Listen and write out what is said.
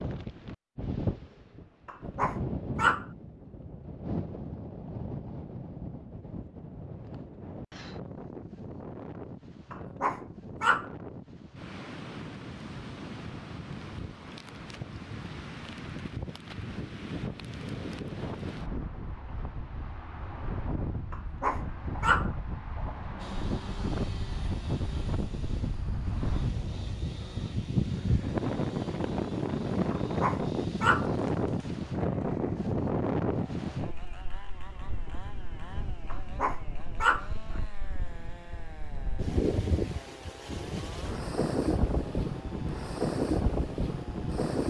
(no speech)